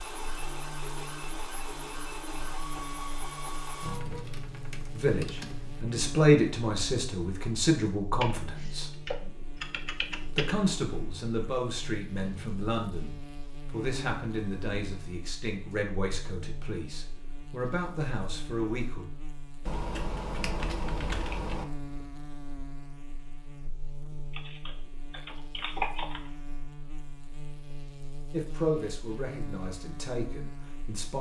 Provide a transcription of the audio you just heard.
village and displayed it to my sister with considerable confidence. The constables and the Bow Street men from London, for this happened in the days of the extinct red waistcoated police, were about the house for a week or if Provis were recognised and taken, in spite